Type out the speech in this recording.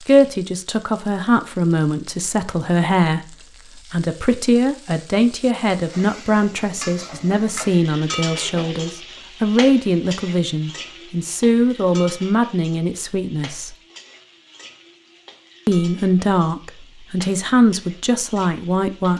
Gertie just took off her hat for a moment to settle her hair, and a prettier, a daintier head of nut-brown tresses was never seen on a girl's shoulders. A radiant little vision, in soothe, almost maddening in its sweetness. Clean and dark, and his hands were just like white wax.